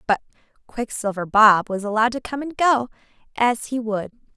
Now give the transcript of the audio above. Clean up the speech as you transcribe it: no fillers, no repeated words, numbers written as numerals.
But Quicksilver Bob was allowed to come and go as he would.